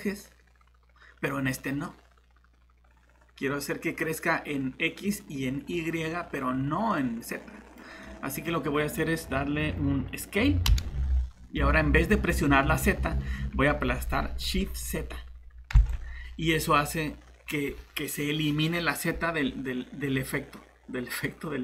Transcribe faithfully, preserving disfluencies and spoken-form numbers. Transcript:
pero en este no. Quiero hacer que crezca en X y en Y, pero no en Z. Así que lo que voy a hacer es darle un Scale. Y ahora en vez de presionar la Z, voy a aplastar Shift Z. Y eso hace que, que se elimine la Z del, del, del efecto. Del efecto del